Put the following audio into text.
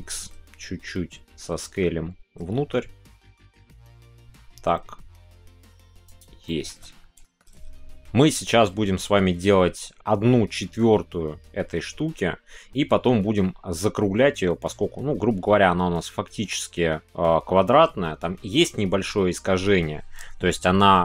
X чуть-чуть соскейлим внутрь. Так. Есть. Мы сейчас будем с вами делать 1/4 этой штуки. И потом будем закруглять ее, поскольку, ну, грубо говоря, она у нас фактически квадратная. Там есть небольшое искажение. То есть она